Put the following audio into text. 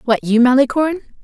What, you Malicorn?